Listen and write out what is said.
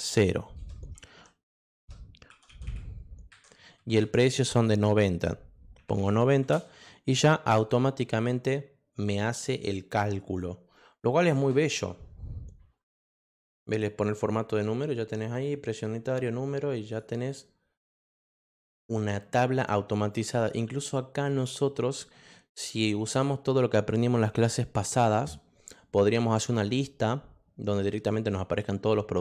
0. Y el precio son de 90. Pongo 90 y ya automáticamente me hace el cálculo. Lo cual es muy bello. Le pone el formato de número, ya tenés ahí, precio unitario, número, y ya tenés una tabla automatizada. Incluso acá nosotros, si usamos todo lo que aprendimos en las clases pasadas, podríamos hacer una lista donde directamente nos aparezcan todos los productos.